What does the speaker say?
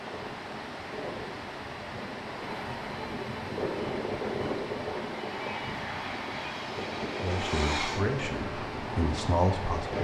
Creation in the smallest possible